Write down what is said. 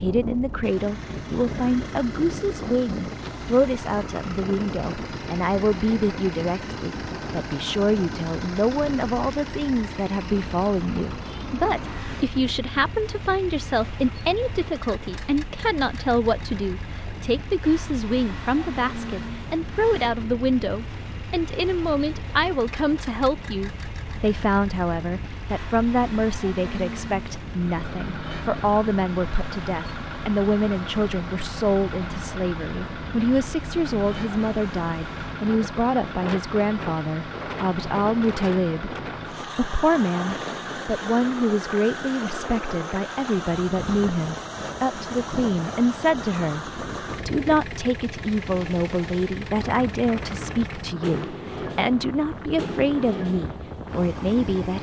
Hidden in the cradle, you will find a goose's wing. Throw this out of the window, and I will be with you directly. But be sure you tell no one of all the things that have befallen you. But if you should happen to find yourself in any difficulty and cannot tell what to do, take the goose's wing from the basket and throw it out of the window, and in a moment I will come to help you." They found, however, that from that mercy they could expect nothing, for all the men were put to death, and the women and children were sold into slavery. When he was 6 years old, his mother died, and he was brought up by his grandfather, Abd al-Muttalib, a poor man, but one who was greatly respected by everybody that knew him, up to the queen, and said to her, "Do not take it evil, noble lady, that I dare to speak to you, and do not be afraid of me, for it may be that